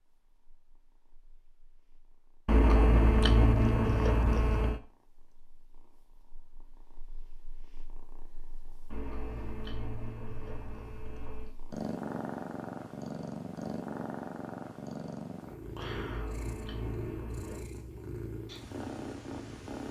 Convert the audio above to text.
(no speech)